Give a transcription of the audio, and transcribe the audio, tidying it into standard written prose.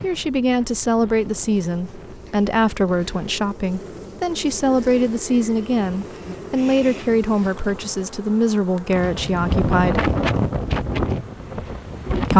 Here she began to celebrate the season, and afterwards went shopping. Then she celebrated the season again, and later carried home her purchases to the miserable garret she occupied.